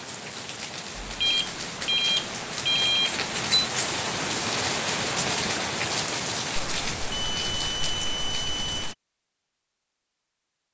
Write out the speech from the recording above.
(no speech)